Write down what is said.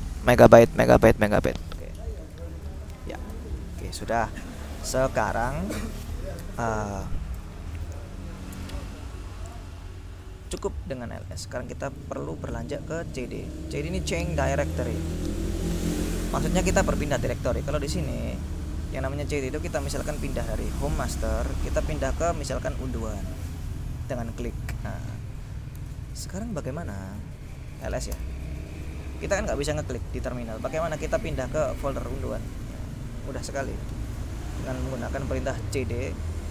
Megabyte. Oke. Ya. Oke, sudah. Sekarang cukup dengan ls. Sekarang kita perlu berlanjut ke cd. cd ini change directory. Maksudnya kita berpindah directory. Kalau di sini yang namanya cd itu kita misalkan pindah dari home master, kita pindah ke misalkan unduhan dengan klik. Nah, sekarang bagaimana ls ya? Kita kan nggak bisa ngeklik di terminal. Bagaimana kita pindah ke folder unduhan? Mudah sekali dengan menggunakan perintah cd